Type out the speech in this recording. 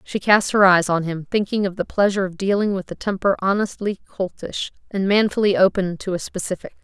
She cast her eyes on him, thinking of the pleasure of dealing with the temper honestly coltish and manfully open to a specific.